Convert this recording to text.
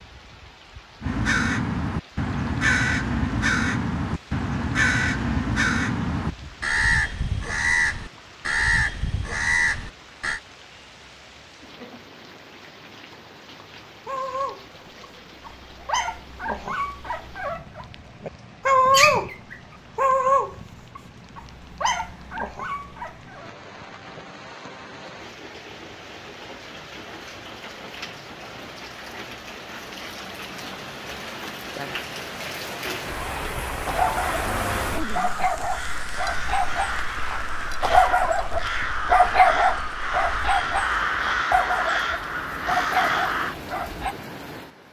(no speech)